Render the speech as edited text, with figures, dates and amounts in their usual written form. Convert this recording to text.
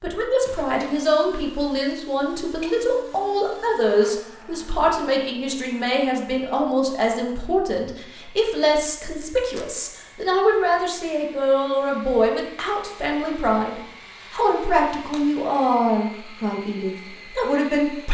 But with this pride in his own people lives one to belittle all others, whose part in making history may have been almost as important, if less conspicuous, than I would rather see a girl or a boy without family pride. How impractical you are, cried Edith. That would have been